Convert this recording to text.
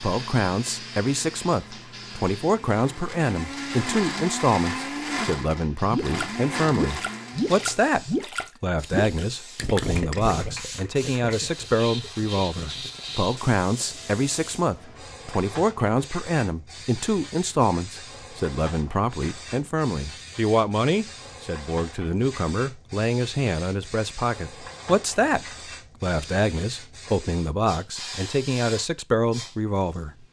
12 crowns every 6 months, 24 crowns per annum in 2 installments, said Levin promptly and firmly. What's that? Laughed Agnes, opening the box and taking out a 6-barreled revolver. 12 crowns every 6 months, 24 crowns per annum in 2 installments, said Levin promptly and firmly. Do you want money? Said Borg to the newcomer, laying his hand on his breast pocket. What's that? Laughed Agnes, opening the box and taking out a 6-barreled revolver.